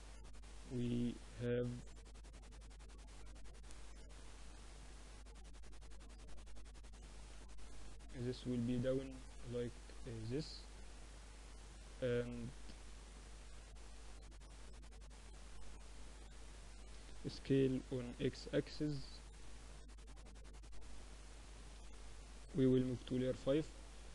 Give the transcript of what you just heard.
we have this will be down like this, and scale on x-axis we will move to layer 5